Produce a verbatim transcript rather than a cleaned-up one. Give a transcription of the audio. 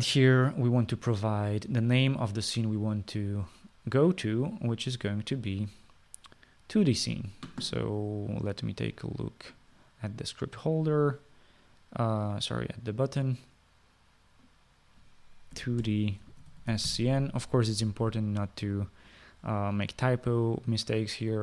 Here we want to provide the name of the scene we want to go to, which is going to be two D scene. So let me take a look at the script holder, uh, sorry, at the button, two D S C N. Of course, it's important not to uh, make typo mistakes here.